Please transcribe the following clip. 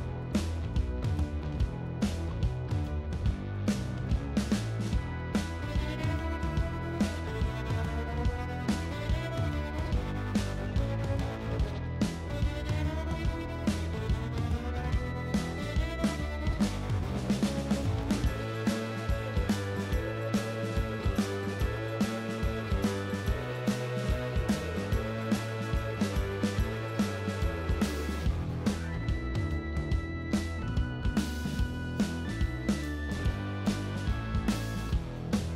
(no speech)